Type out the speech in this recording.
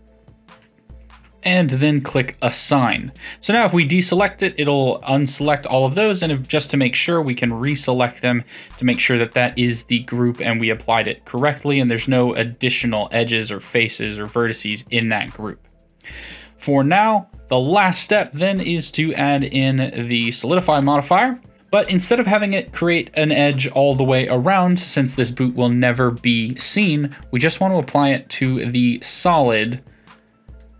and then click Assign. So now if we deselect it, it'll unselect all of those, and just to make sure, we can reselect them to make sure that that is the group and we applied it correctly and there's no additional edges or faces or vertices in that group. For now, the last step then is to add in the solidify modifier. But instead of having it create an edge all the way around, since this boot will never be seen, we just want to apply it to the solid